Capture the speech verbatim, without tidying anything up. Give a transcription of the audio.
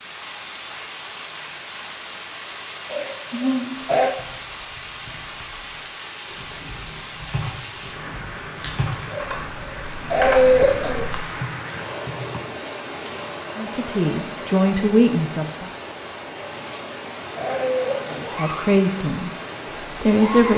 Fatigue, joined to weakness of had crazed him. There is a